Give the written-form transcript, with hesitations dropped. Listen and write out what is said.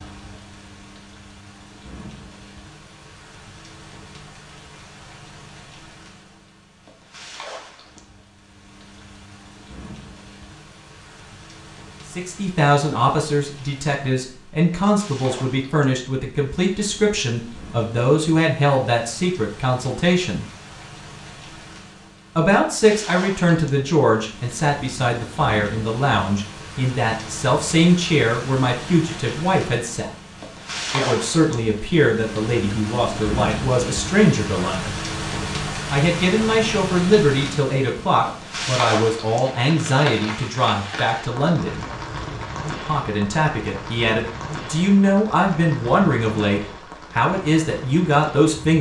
$60,000 officers, detectives, and constables would be furnished with a complete description of those who had held that secret consultation. About 6, I returned to the George and sat beside the fire in the lounge in that self-same chair where my fugitive wife had sat. It would certainly appear that the lady who lost her life was a stranger to London. I had given my chauffeur liberty till 8 o'clock, but I was all anxiety to drive back to London. Pocket and tapping it, he added, "Do you know, I've been wondering of late how it is that you got those fingers